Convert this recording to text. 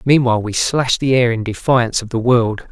Meanwhile, we slash the air in defiance of the world,